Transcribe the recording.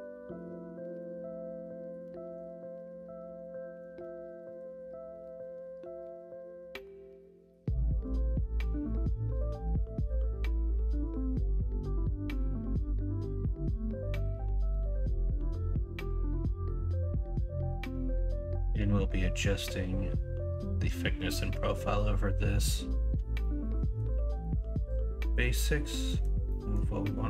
And we'll be adjusting the thickness and profile over this basics of what we want